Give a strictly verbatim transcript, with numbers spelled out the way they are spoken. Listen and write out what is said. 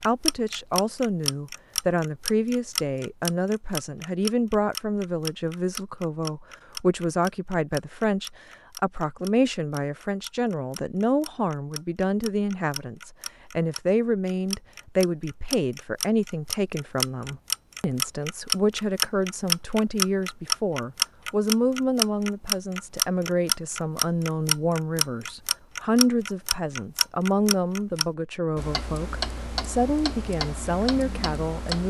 Alpatich also knew that on the previous day another peasant had even brought from the village of Vysokovo, which was occupied by the French, a proclamation by a French general that no harm would be done to the inhabitants, and if they remained, they would be paid for anything taken from them. An instance, which had occurred some twenty years before, was a movement among the peasants to emigrate to some unknown warm rivers. Hundreds of peasants, among them the Bogocharovo folk, suddenly began selling their cattle and